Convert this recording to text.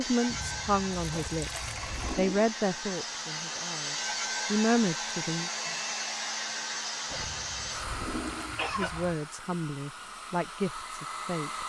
Movements hung on his lips. They read their thoughts in his eyes. He murmured to them his words humbly, like gifts of fate.